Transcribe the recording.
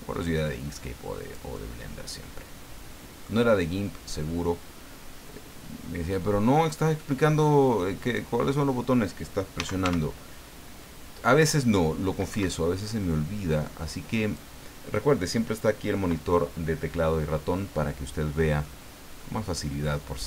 Por eso era de Inkscape o de Blender siempre. No era de GIMP, seguro. Me decía, pero no estás explicando cuáles son los botones que estás presionando. A veces no, lo confieso, a veces se me olvida. Así que recuerde, siempre está aquí el monitor de teclado y ratón para que usted vea con más facilidad por